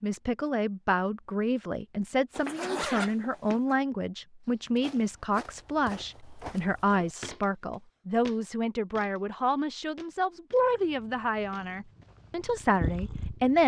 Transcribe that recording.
Miss Picolet bowed gravely and said something in return in her own language, which made Miss Cox flush and her eyes sparkle. Those who enter Briarwood Hall must show themselves worthy of the high honor. Until Saturday, and then